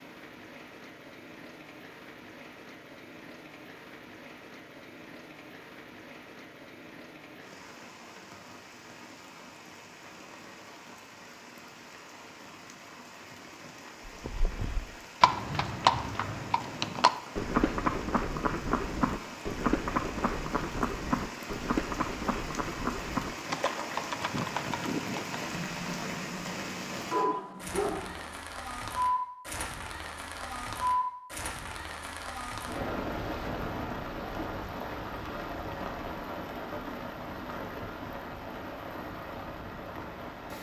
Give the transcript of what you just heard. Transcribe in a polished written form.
(no speech)